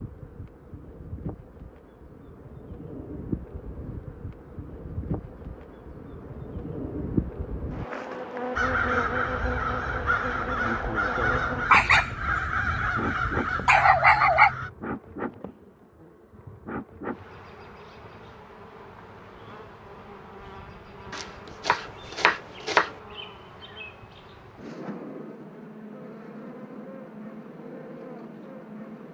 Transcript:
(no speech)